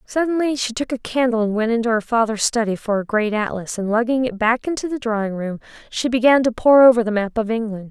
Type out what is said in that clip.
Suddenly, she took a candle and went into her father's study for a great atlas, and lugging it back into the drawing room, she began to pore over the map of England.